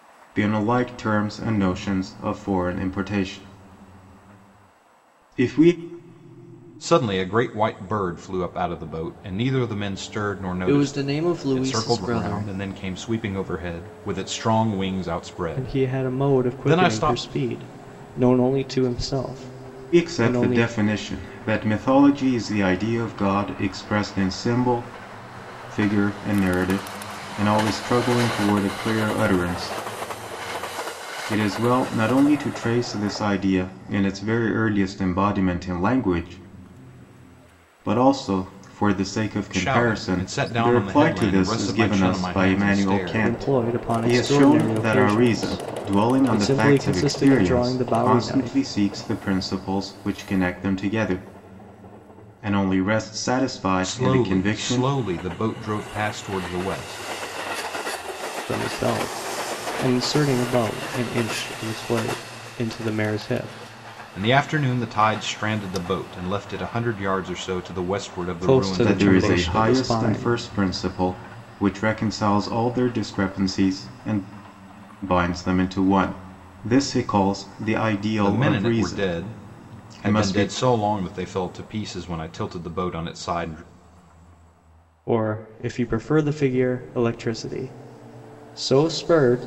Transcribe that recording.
be on alike terms and notions of foreign importation. If we... Suddenly a great white bird flew up out of the boat, and neither of the men stirred nor noticed. It was the name of Louis's brother. It circled around and then came sweeping overhead, with its strong wings outspread. And he had a mode of quickening her speed, known only to himself. We accept the definition that mythology is the idea of God expressed in symbol, figure, and narrative, and always struggling toward a clear utterance. It is well not only to trace this idea in its very earliest embodiment in language, but also, for the sake of comparison, the reply to this is given us by Immanuel Kant. He has shown that our reason, dwelling on the facts of experience, constantly seeks the principles which connect them together, and only rests satisfied in the conviction. Slowly the boat drove past towards the west. From his belt, and inserting about an inch of its blade into the mare's hip. In the afternoon the tide stranded the boat and left it 100 yards or so to the westward of the ruins. That there is a highest and first principle which reconciles all their discrepancies and binds them into one. This he calls the ideal of reason. The men in it were dead, and been dead so long that they fell to pieces when I tilted the boat on its side. Or, if you prefer the figure, electricity. So spurred